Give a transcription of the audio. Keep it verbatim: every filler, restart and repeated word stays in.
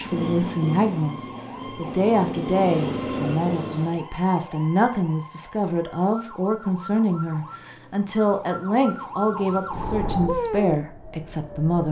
for the missing Agnes, but day after day, and night after night passed, and nothing was discovered of or concerning her, until at length all gave up the search in despair, except the mother.